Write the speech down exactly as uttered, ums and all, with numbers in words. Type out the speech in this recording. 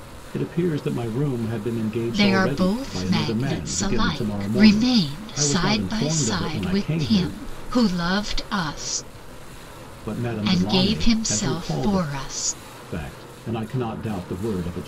It appears that my room had been engaged they are both magnets alike. Remain side by side with him who loved us and gave himself for us. Fact, and I cannot doubt the word of its